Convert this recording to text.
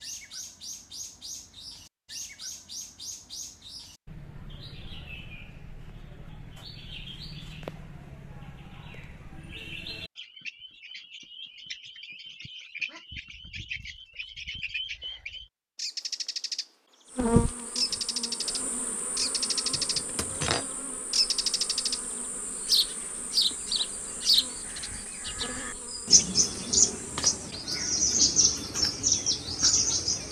(no speech)